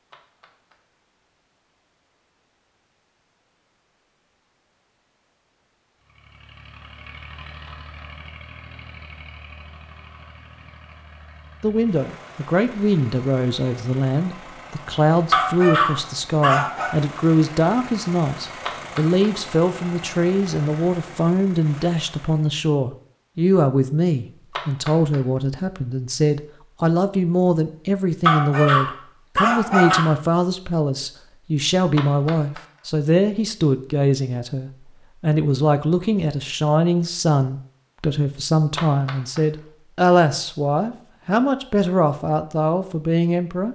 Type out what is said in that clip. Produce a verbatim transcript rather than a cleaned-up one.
The window. A great wind arose over the land. The clouds flew across the sky, and it grew as dark as night. The leaves fell from the trees, and the water foamed and dashed upon the shore. You are with me, and told her what had happened, and said, I love you more than everything in the world. Come with me to my father's palace. You shall be my wife. So there he stood gazing at her, and it was like looking at a shining sun. Looked at her for some time, and said, Alas, wife, how much better off art thou for being emperor?